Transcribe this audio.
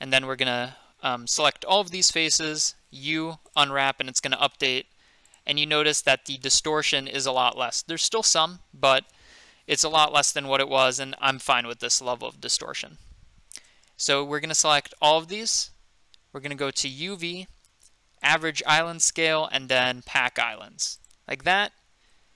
and then we're going to select all of these faces, U, unwrap, and it's going to update. And you notice that the distortion is a lot less. There's still some, but it's a lot less than what it was, and I'm fine with this level of distortion. So we're going to select all of these. We're going to go to UV, average island scale, and then pack islands. Like that.